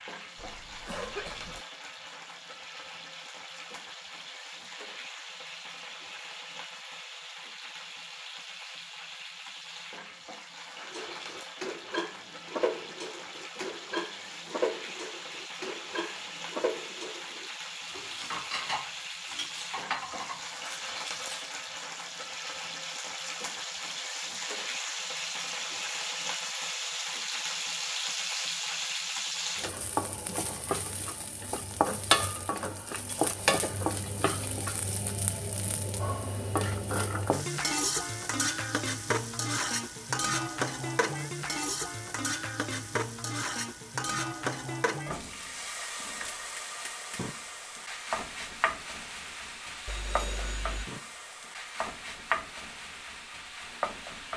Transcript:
(no speech)